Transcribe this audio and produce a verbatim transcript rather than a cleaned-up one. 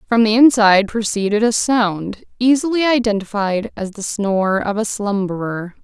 From the inside proceeded a sound, easily identified as the snore of a slumberer.